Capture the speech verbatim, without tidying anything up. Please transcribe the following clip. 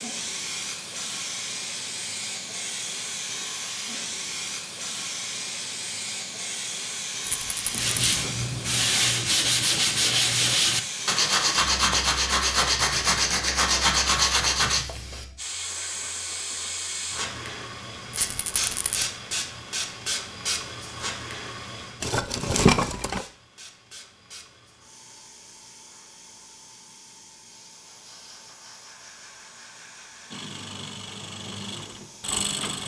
(no speech)